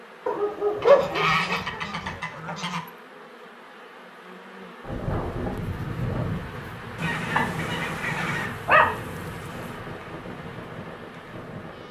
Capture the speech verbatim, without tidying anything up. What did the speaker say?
(no speech)